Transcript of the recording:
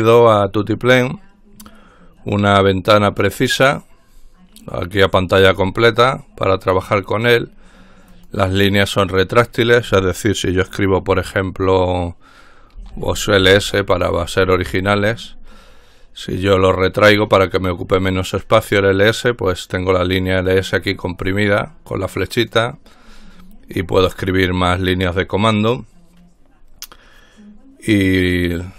A Tutiplén, una ventana precisa, aquí a pantalla completa para trabajar con él. Las líneas son retráctiles, es decir, si yo escribo por ejemplo LS para ser originales, si yo lo retraigo para que me ocupe menos espacio el LS, pues tengo la línea LS aquí comprimida con la flechita y puedo escribir más líneas de comando. Y